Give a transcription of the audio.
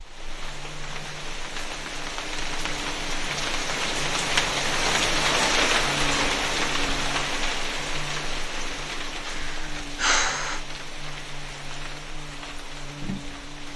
(no speech)